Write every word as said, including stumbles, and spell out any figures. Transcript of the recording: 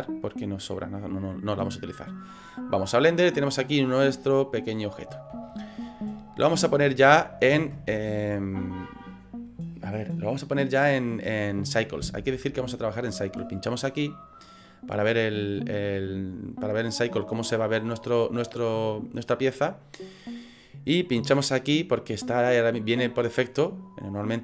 porque nos sobra, no, no, no, no la vamos a utilizar. Vamos a Blender y tenemos aquí nuestro pequeño objeto. Lo vamos a poner ya en... Eh, a ver, lo vamos a poner ya en, en Cycles. Hay que decir que vamos a trabajar en Cycle. Pinchamos aquí para ver el, el para ver en Cycle cómo se va a ver nuestro, nuestro, nuestra pieza. Y pinchamos aquí porque está viene por defecto, normalmente